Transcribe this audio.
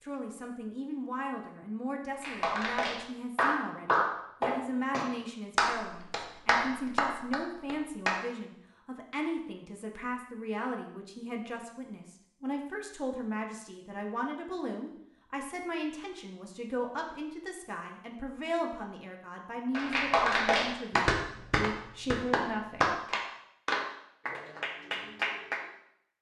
Surely something even wilder and more desolate than that which he has seen already. Yet his imagination is paralyzed, and can suggest no fancy or vision of anything to surpass the reality which he had just witnessed. When I first told Her Majesty that I wanted a balloon, I said my intention was to go up into the sky and prevail upon the air god by means of a personal interview. She heard nothing.